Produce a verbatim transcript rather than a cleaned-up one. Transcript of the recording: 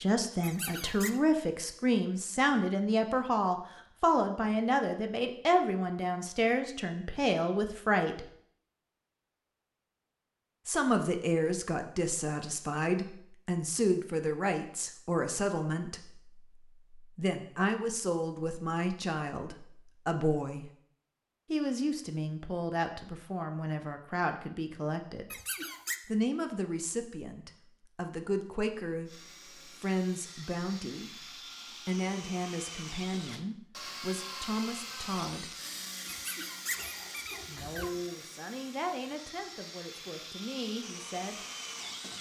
Just then, a terrific scream sounded in the upper hall, followed by another that made everyone downstairs turn pale with fright. Some of the heirs got dissatisfied and sued for their rights or a settlement. Then I was sold with my child, a boy. He was used to being pulled out to perform whenever a crowd could be collected. The name of the recipient of the good Quaker friend's bounty and Aunt Hannah's companion was Thomas Todd. "No, Sonny, that ain't a tenth of what it's worth to me," he said.